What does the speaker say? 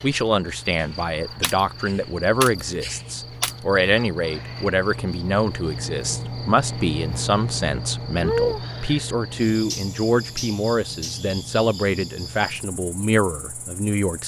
We shall understand by it the doctrine that whatever exists, or at any rate, whatever can be known to exist, must be in some sense mental. Piece or two in George P. Morris's then celebrated and fashionable Mirror of New York